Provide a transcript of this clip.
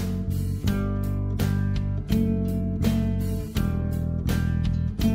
(no speech)